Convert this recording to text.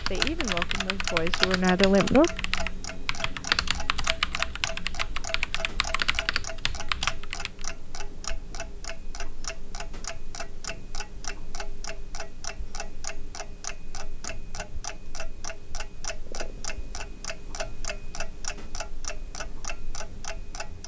They even welcomed those boys who were neither limp nor...